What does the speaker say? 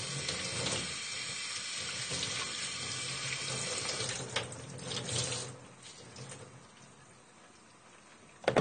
(no speech)